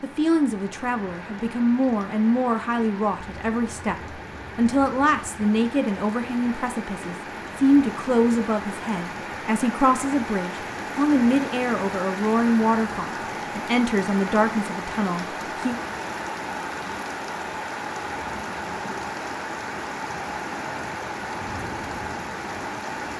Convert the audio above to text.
The feelings of the traveler have become more and more highly wrought at every step, until at last the naked and overhanging precipices seem to close above his head as he crosses a bridge hung in mid-air over a roaring waterfall and enters on the darkness of a tunnel.